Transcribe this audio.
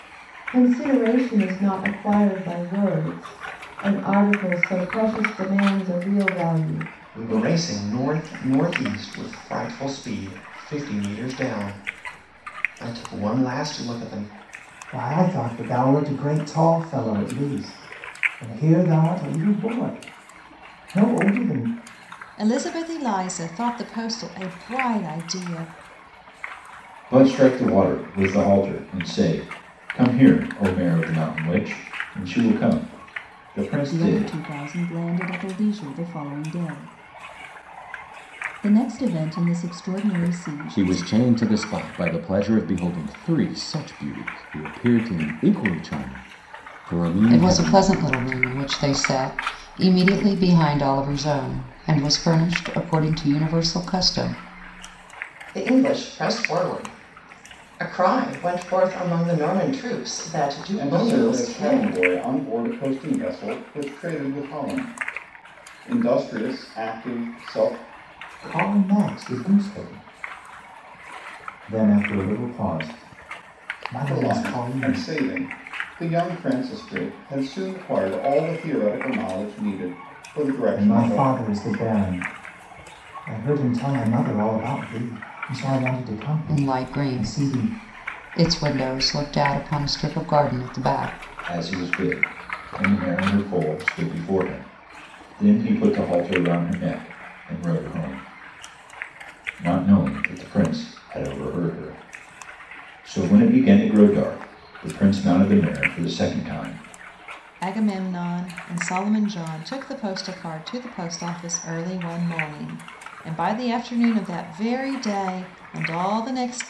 Consideration is not acquired by words, and articles so precious demands a real value. We were racing northeast with frightful speed, 50 meters down. I took one last look at them. Why, I thought that thou wert a great tall fellow at least, and here thou art a little boy, no older than... Elizabeth Eliza thought the postal a bright idea. But strike the water with the halter and say, "Come here, O mare of the mountain witch," and she will come. The prince did. The other 2,000 landed at their leisure the following day. The next event in this extraordinary siege... He was chained to the spot by the pleasure of beholding 3 such beauties who appeared to him equally charming. It was a pleasant little room in which they sat, immediately behind Oliver's own, and was furnished according to universal custom. The English pressed forward. A cry went forth among the Norman troops that Duke William was killed. Boy on board a coasting vessel which traded with Holland. Industrious, active, Calling Max with goose-hooking. Then, after a little pause, and saving, the young Francis Drake had soon acquired all the theoretical knowledge needed for the direction. And my father is the Baron. I heard him tell my mother all about thee, and so I wanted to come. In light green, see thee. Its windows looked out upon a strip of garden at the back. As he was bid, and the mare and her foal stood before him. Then he put the halter around her neck and rode home, not knowing that the prince had overheard her. So when it began to grow dark, the prince mounted the mare for the second time. Agamemnon and Solomon John took the postal card to the post office early one morning, and by the afternoon of that very day, and all the next